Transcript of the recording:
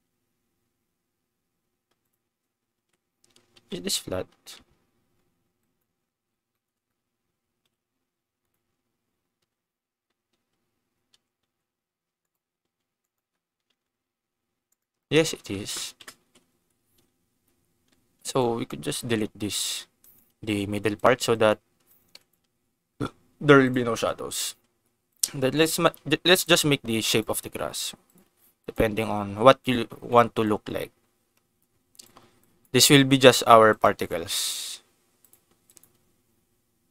Is this flat? Yes, it is. So we could just delete this, the middle part, so that there will be no shadows. Then let's just make the shape of the grass depending on what you want to look like. This will be just our particles.